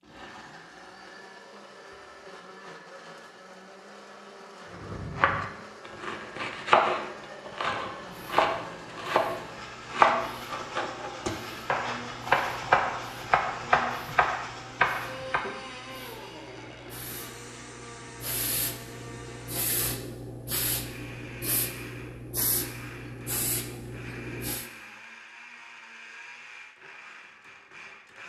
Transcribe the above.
(no speech)